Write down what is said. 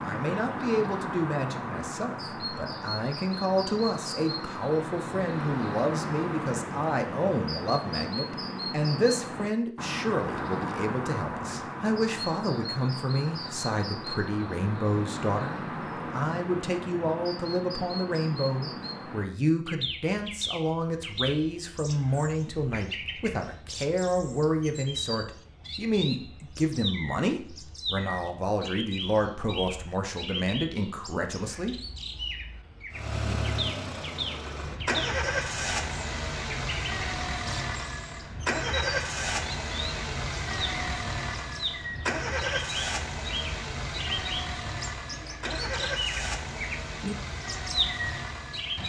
I may not be able to do magic myself, but I can call to us a powerful friend who loves me because I own the love magnet, and this friend surely will be able to help us. I wish Father would come for me, sighed the pretty rainbow's daughter. I would take you all to live upon the rainbow, where you could dance along its rays from morning till night, without a care or worry of any sort. You mean give them money? Renal Valdry, the Lord Provost Marshal, demanded incredulously.